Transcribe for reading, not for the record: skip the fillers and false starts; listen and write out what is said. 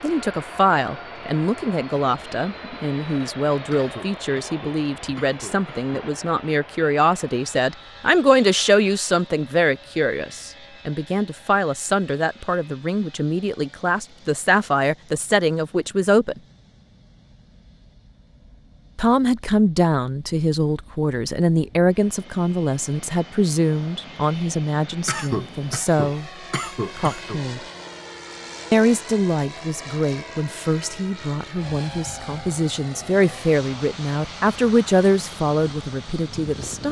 Then he took a file, and looking at Golofta, in whose well-drilled features he believed he read something that was not mere curiosity, said, "I'm going to show you something very curious," and began to file asunder that part of the ring which immediately clasped the sapphire, the setting of which was open. Tom had come down to his old quarters, and in the arrogance of convalescence had presumed on his imagined strength, and so caught cold. Mary's delight was great when first he brought her one of his compositions very fairly written out, after which others followed with a rapidity that astonished